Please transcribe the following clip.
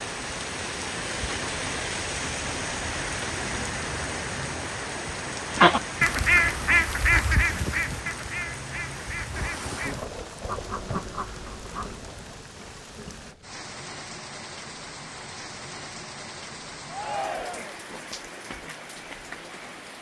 (no speech)